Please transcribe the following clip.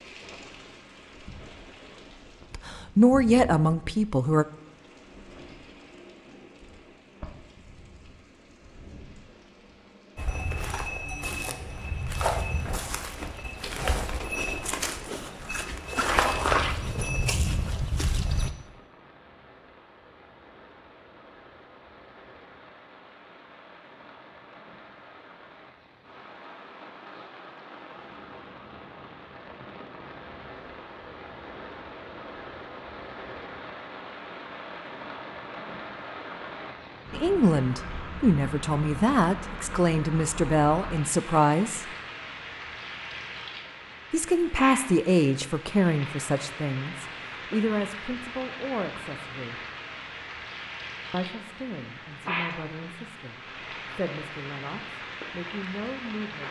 nor yet among people who are England. You never told me that, exclaimed Mr. Bell in surprise. He's getting past the age for caring for such things, either as principal or accessory. I shall stay and see my brother and sister, said Mr. Lennox, making no movement.